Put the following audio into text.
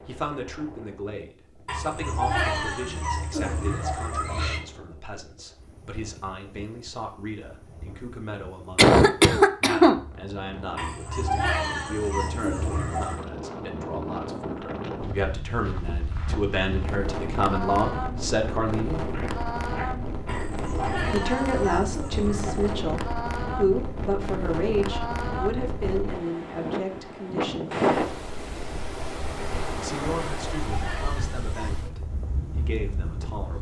He found the troop in the glade, supping off the provisions accepted as contributions from the peasants, but his eye vainly sought Rita in Cucametto among them. Now, as I am not egotistical, we will return to our comrades and draw lots for her. We have determined, then, to abandon her to the common law, said Carlini. He turned at last to Mrs. Mitchell, who, but for her rage, would have been in an abject condition. Signor Fitzstephen promised them a banquet. He gave them a tolerable